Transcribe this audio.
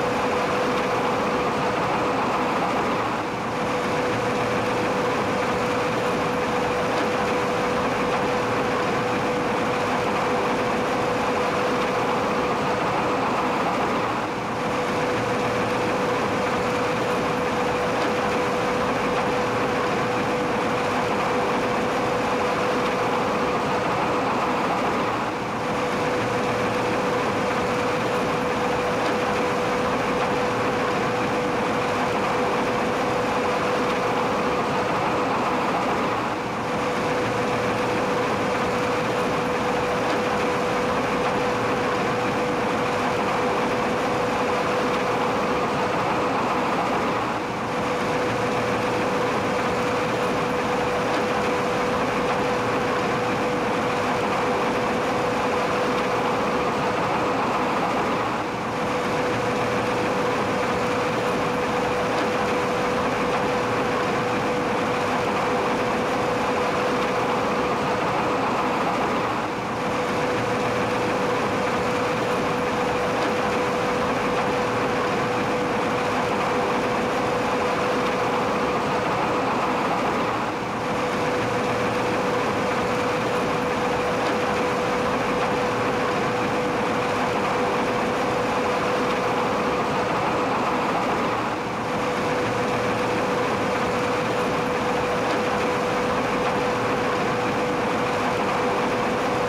(no speech)